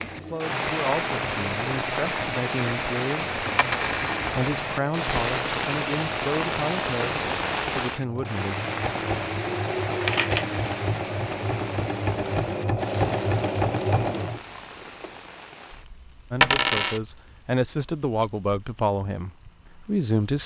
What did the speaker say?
His clothes were also clean and pressed by the emperor, and his crown polished, and again sewed upon his head, for the Tin Woodman. Under the sofas, and assisted the Woggle Bug to follow him, resumed his